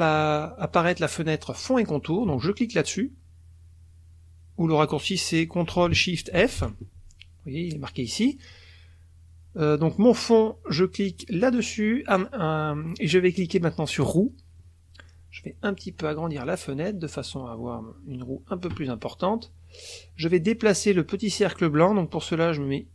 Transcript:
va apparaître la fenêtre fond et contour, donc je clique là-dessus, où le raccourci c'est CTRL-SHIFT-F, vous voyez, il est marqué ici. Donc mon fond, je clique là-dessus, et je vais cliquer maintenant sur roue. Je vais un petit peu agrandir la fenêtre, de façon à avoir une roue un peu plus importante. Je vais déplacer le petit cercle blanc, donc pour cela je me mets